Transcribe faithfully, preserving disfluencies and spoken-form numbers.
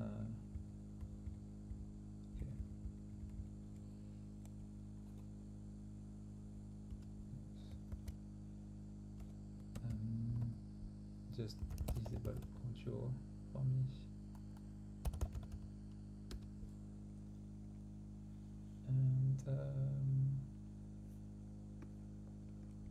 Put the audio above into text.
Uh, okay. Um, just disable audio for me. And um,